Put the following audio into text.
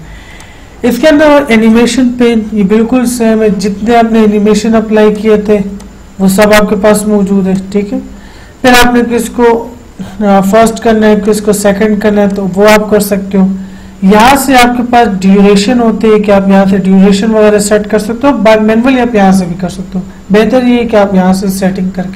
इसके अंदर animation pen ये बिल्कुल सेम है, जितने आपने एनिमेशन अप्लाई किए थे वो सब आपके पास मौजूद है, ठीक है। फिर आपने किसको फर्स्ट करना है, किसको सेकंड करना है, तो वो आप कर सकते हो। यहाँ से आपके पास ड्यूरेशन होती है कि आप यहाँ से ड्यूरेशन वगैरह सेट कर सकते हो, मैनुअली आप यहाँ से भी कर सकते हो। बेहतर ये है कि आप यहाँ से सेटिंग करके